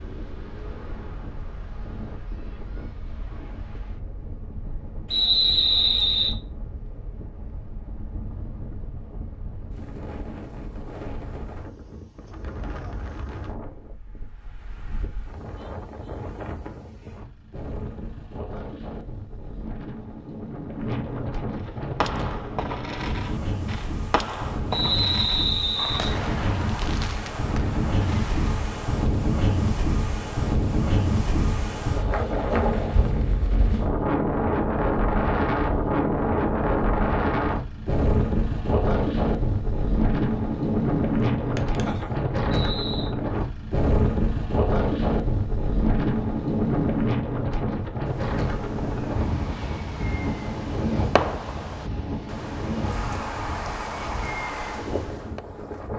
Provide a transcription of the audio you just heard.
(no speech)